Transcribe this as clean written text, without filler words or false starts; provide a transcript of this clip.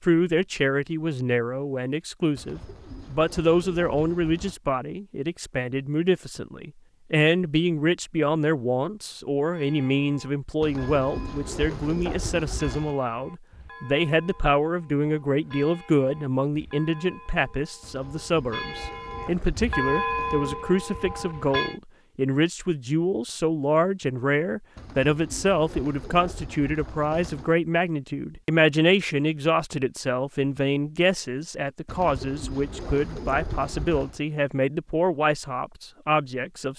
True, their charity was narrow and exclusive, but to those of their own religious body it expanded munificently, and being rich beyond their wants, or any means of employing wealth which their gloomy asceticism allowed, they had the power of doing a great deal of good among the indigent papists of the suburbs. In particular, there was a crucifix of gold, enriched with jewels so large and rare that of itself it would have constituted a prize of great magnitude. Imagination exhausted itself in vain guesses at the causes which could by possibility have made the poor Weishaupts objects of